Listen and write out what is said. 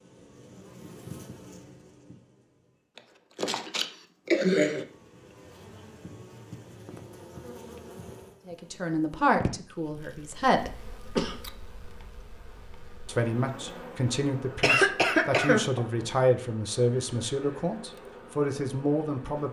Take a turn in the park to cool Herbie's head. It's very much, continued the priest, that you should have retired from the service, Monsieur le Comte, for it is more than probable